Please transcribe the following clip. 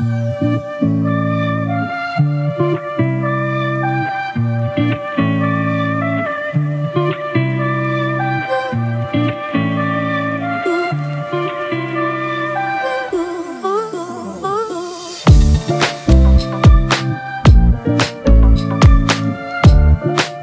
(no speech)